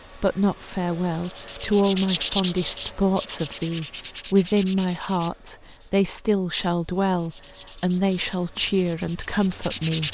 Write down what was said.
but not farewell to all my fondest thoughts of thee. Within my heart they still shall dwell, and they shall cheer and comfort me.